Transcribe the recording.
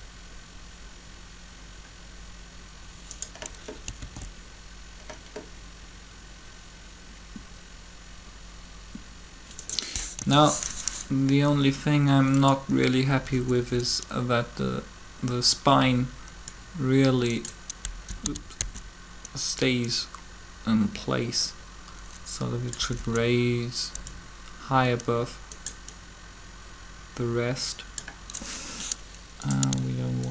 Now, the only thing I'm not really happy with is that the spine really stays in place, so that it should raise high above the rest. We don't